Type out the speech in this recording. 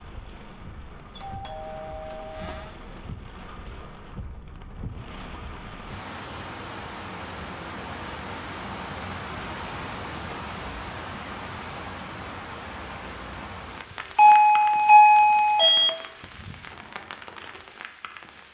(no speech)